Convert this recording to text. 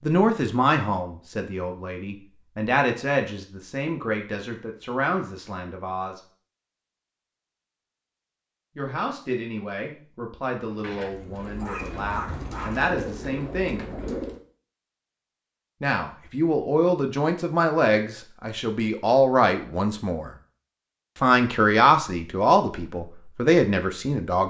"The North is my home," said the old lady, "and at its edge is the same great desert that surrounds this Land of Oz." "Your house did, anyway," replied the little old woman with a laugh, "and that is the same thing. Now, if you will oil the joints of my legs, I shall be all right once more." A fine curiosity to all the people, for they had never seen a dog